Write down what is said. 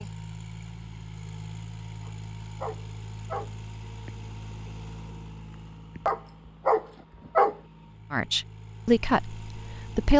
March. Cut. The pale